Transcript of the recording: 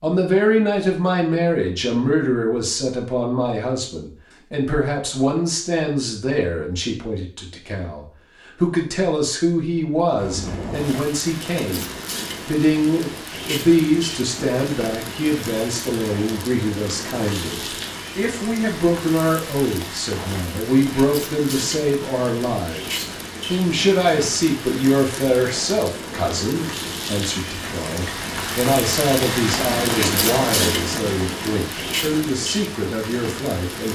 On the very night of my marriage, a murderer was set upon my husband, and perhaps one stands there," and she pointed to Tikal, "who could tell us who he was and whence he came." Bidding these to stand back, he advanced alone and greeted us kindly. "If we have broken our oath," said Nana, "we broke them to save our lives." "Whom should I seek but your fair self, cousin?" answered Tikal. When I saw that his eye was wide as though with drink, heard the secret of your flight, and